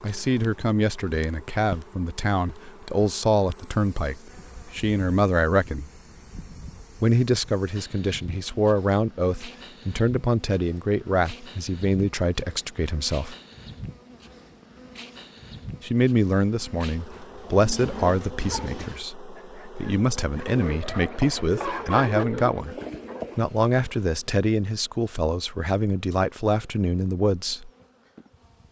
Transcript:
I seed her come yesterday in a cab from the town to Old Saul at the turnpike, she and her mother, I reckon." When he discovered his condition he swore a round oath and turned upon Teddy in great wrath as he vainly tried to extricate himself. "She made me learn this morning, 'Blessed are the peacemakers.' But you must have an enemy to make peace with, and I haven't got one." Not long after this Teddy and his schoolfellows were having a delightful afternoon in the woods.